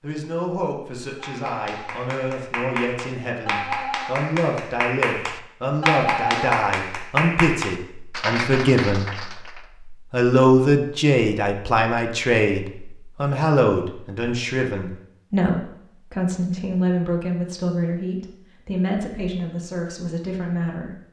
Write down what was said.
There is no hope for such as I, on earth nor yet in heaven. Unloved I live, unloved I die, unpitied and forgiven. A loathed jade I ply my trade, unhallowed and unshriven. No, Konstantin Levin broke in with still greater heat. The emancipation of the serfs was a different matter.